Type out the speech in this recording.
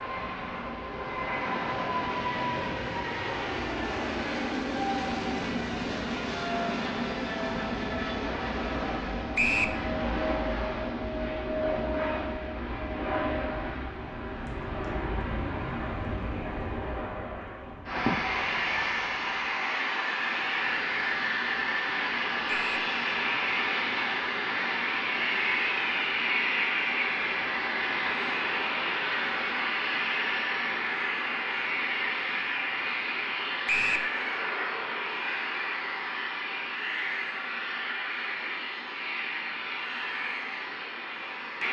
(no speech)